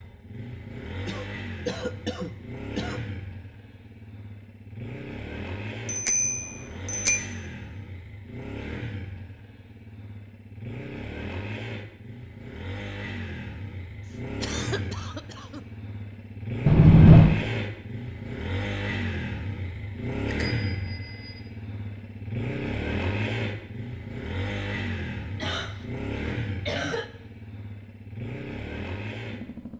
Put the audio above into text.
(no speech)